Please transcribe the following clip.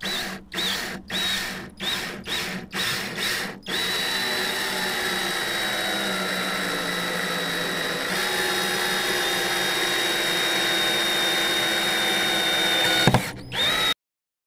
(no speech)